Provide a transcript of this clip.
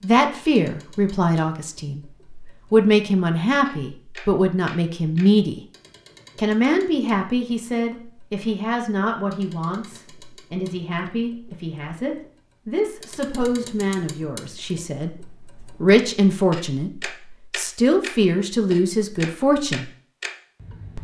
That fear, replied Augustine, would make him unhappy, but would not make him needy. Can a man be happy, he said, if he has not what he wants? And is he happy if he has it? This supposed man of yours, she said, rich and fortunate, still fears to lose his good fortune.